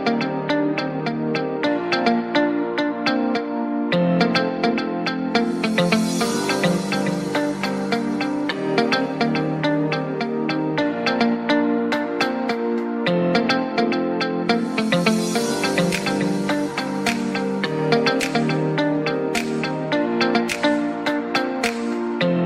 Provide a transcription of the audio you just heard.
(no speech)